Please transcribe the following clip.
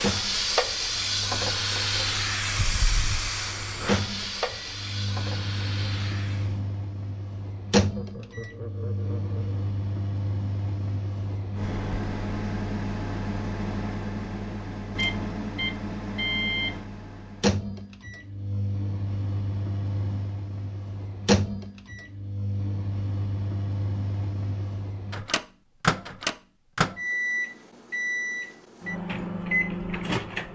(no speech)